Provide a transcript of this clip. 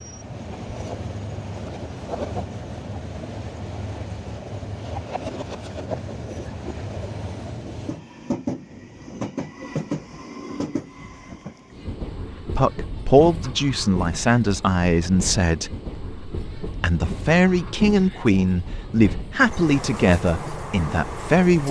Puck poured the juice in Lysander's eyes and said, "And the fairy king and queen live happily together in that very